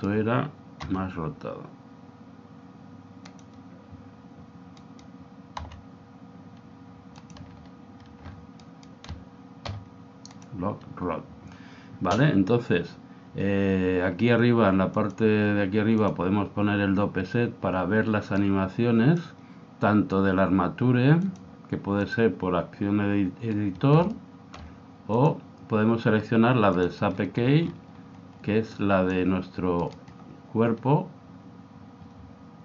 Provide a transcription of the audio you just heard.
Esto era más rotado. Lock, rot. Vale, entonces aquí arriba, en la parte de aquí arriba, podemos poner el dope set para ver las animaciones tanto del armature, que puede ser por acción editor, o podemos seleccionar la del SAP Key, que es la de nuestro cuerpo,